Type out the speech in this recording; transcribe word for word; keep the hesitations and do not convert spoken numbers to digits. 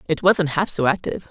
It wasn't half so active.